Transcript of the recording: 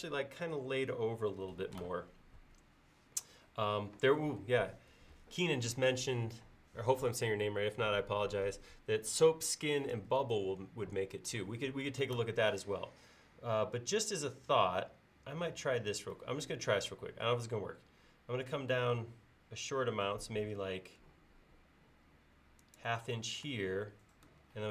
like kind of laid over a little bit more. Keenan just mentioned, or hopefully I'm saying your name right, if not I apologize, that soap, skin, and bubble would make it too. We could take a look at that as well. But just as a thought, I might try this real quick. I'm just gonna try this real quick. I don't know if it's gonna work. I'm gonna come down a short amount, so maybe like 1/2 inch here,